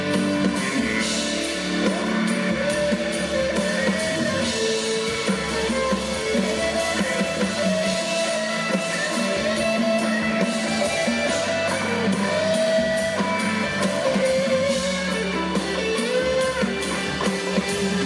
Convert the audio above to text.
(no speech)